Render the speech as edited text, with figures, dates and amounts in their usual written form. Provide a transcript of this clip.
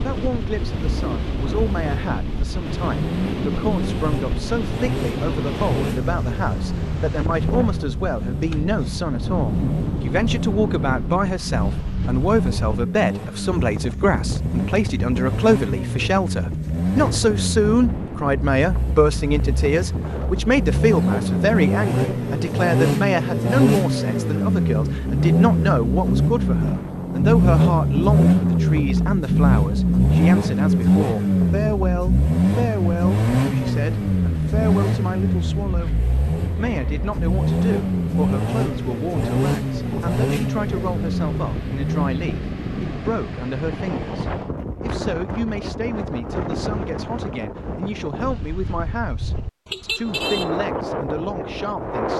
That one glimpse of the sun was all Maya had for some time. The corn sprung up so thickly over the hole and about the house that there might almost as well have been no sun at all. She ventured to walk about by herself and wove herself a bed of some blades of grass and placed it under a clover leaf for shelter. "Not so soon!" cried Maya, bursting into tears, which made the field mouse very angry and declared that Maya had no more sense than other girls and did not know what was good for her. And though her heart longed for the trees and the flowers, she answered as before. "Farewell, farewell," she said, "and farewell to my little swallow." Maya did not know what to do, for her clothes were worn to rags, and though she tried to roll herself up in a dry leaf, it broke under her fingers. "If so, you may stay with me till the sun gets hot again, and you shall help me with my house." Its 2 thin legs and a long sharp thing